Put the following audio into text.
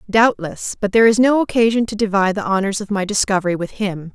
Doubtless, but there is no occasion to divide the honors of my discovery with him.